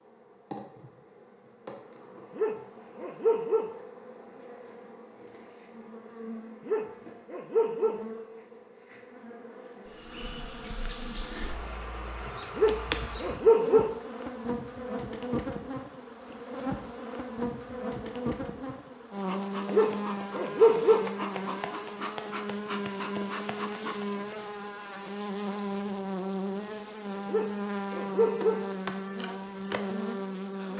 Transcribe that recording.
(no speech)